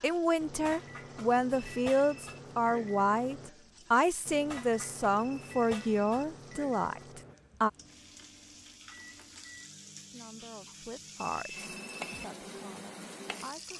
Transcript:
In winter, when the fields are white, I sing this song for your delight. Number of sweethearts. I could